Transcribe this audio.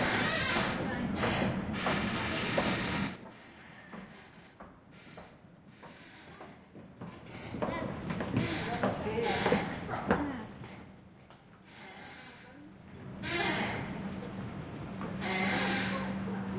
(no speech)